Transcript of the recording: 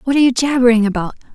What are you jabbering about?